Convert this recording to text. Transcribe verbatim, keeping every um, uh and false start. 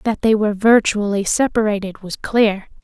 That they were virtually separated was clear.